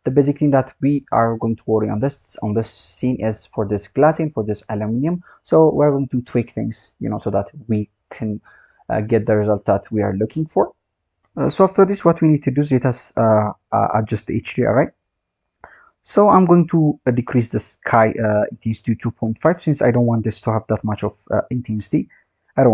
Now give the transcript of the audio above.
The basic thing that we are going to worry on this scene is for this glassine, for this aluminum. So we're going to tweak things, you know, so that we can get the result that we are looking for. So after this, what we need to do is let us adjust the HDRI, right? So I'm going to decrease the sky intensity to 2.5 since I don't want this to have that much of intensity.